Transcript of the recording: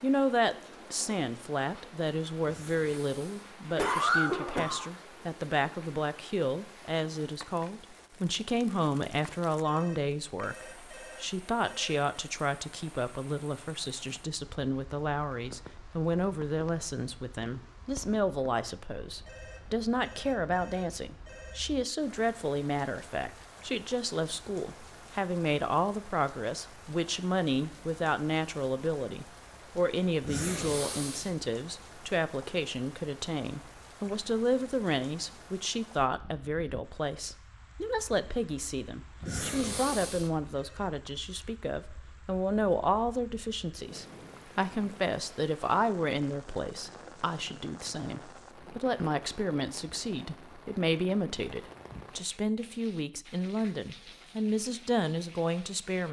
You know that sand flat that is worth very little but for scanty pasture at the back of the Black Hill, as it is called? When she came home after a long day's work, she thought she ought to try to keep up a little of her sister's discipline with the Lowrys, and went over their lessons with them. Miss Melville, I suppose, does not care about dancing. She is so dreadfully matter-of-fact. She had just left school, having made all the progress which money without natural ability, or any of the usual incentives to application, could attain, and was to live at the Rennies, which she thought a very dull place. You must let Peggy see them. She was brought up in one of those cottages you speak of, and will know all their deficiencies. I confess that if I were in their place, I should do the same. But let my experiment succeed. It may be imitated. To spend a few weeks in London, and Mrs. Dunn is going to spare me.